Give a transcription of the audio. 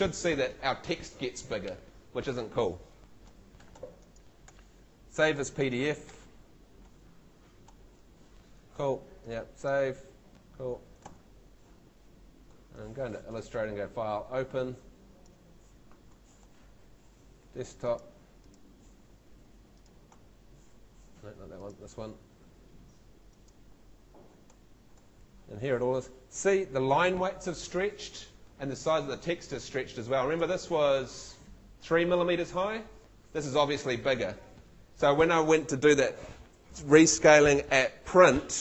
should see that our text gets bigger, which isn't cool. Save as PDF. Cool. Yeah, save. Cool. And go into Illustrator and go File, Open. Desktop. No, not that one, this one. And here it all is. See, the line weights have stretched and the size of the text has stretched as well. Remember, this was 3 millimeters high. This is obviously bigger. So when I went to do that rescaling at print,